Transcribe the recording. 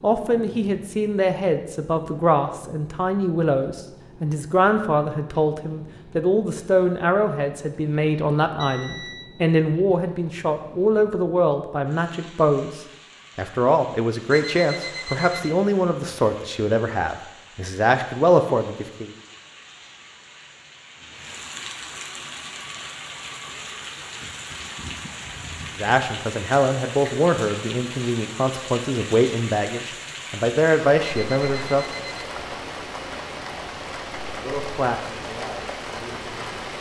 Often he had seen their heads above the grass and tiny willows, and his grandfather had told him that all the stone arrowheads had been made on that island, and in war had been shot all over the world by magic bows. After all, it was a great chance, perhaps the only one of the sort that she would ever have. Mrs. Ashe could well afford to give Katie. Mrs. Ashe and Cousin Helen had both warned her of the inconvenient consequences of weight and baggage, and by their advice she had remembered herself a little flat.